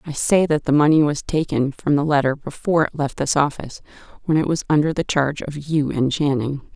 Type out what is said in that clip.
I say that the money was taken from the letter before it left this office, when it was under the charge of you and Channing.